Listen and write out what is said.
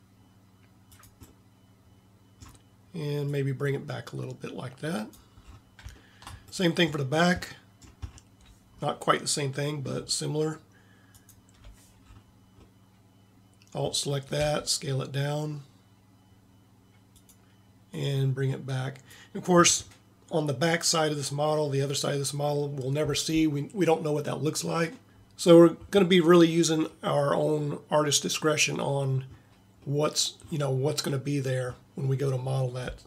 And maybe bring it back a little bit like that. Same thing for the back. Not quite the same thing, but similar. Alt select that, scale it down, and bring it back. Of course, on the back side of this model, the other side of this model, we'll never see. We don't know what that looks like. So we're going to be really using our own artist discretion on what's going to be there when we go to model that